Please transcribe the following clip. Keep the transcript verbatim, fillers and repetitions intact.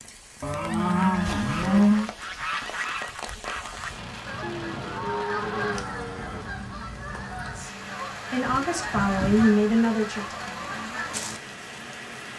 In August following, he made another trip to